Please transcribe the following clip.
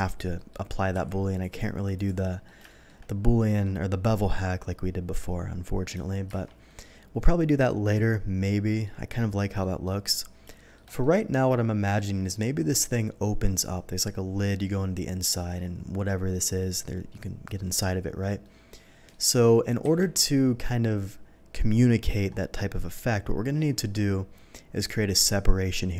have to apply that Boolean. I can't really do the Boolean or the bevel hack like we did before, unfortunately, but we'll probably do that later, maybe. I kind of like how that looks. For right now, what I'm imagining is maybe this thing opens up. There's like a lid, you go into the inside, and whatever this is, there you can get inside of it, right? So in order to kind of communicate that type of effect, what we're going to need to do is create a separation here.